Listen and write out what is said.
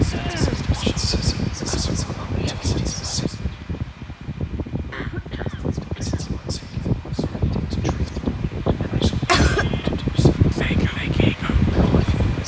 (no speech)